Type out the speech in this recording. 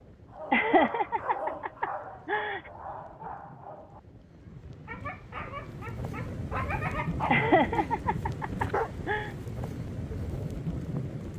(no speech)